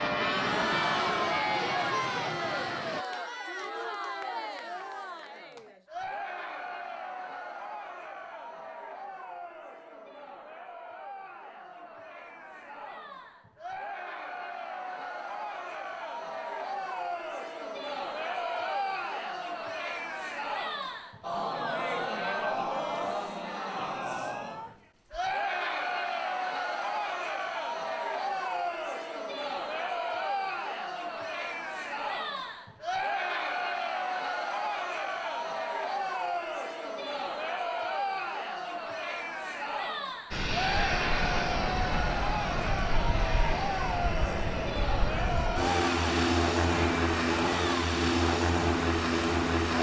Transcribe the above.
(no speech)